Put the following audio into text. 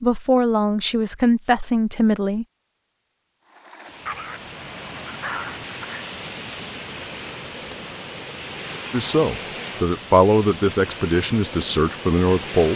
Before long, she was confessing timidly. If so, does it follow that this expedition is to search for the North Pole?